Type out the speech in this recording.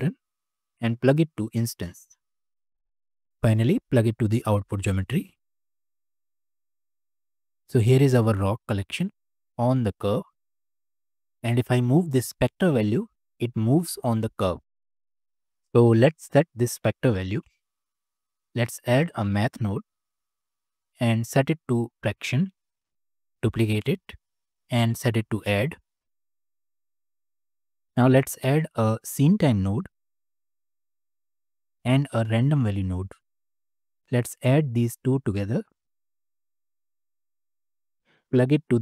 button and plug it to instance. Finally, plug it to the output geometry. So here is our rock collection on the curve. And if I move this spectre value, it moves on the curve. So let's set this spectre value. Let's add a math node and set it to fraction. Duplicate it and set it to add. Now let's add a scene time node and a random value node. Let's add these two together. Plug it to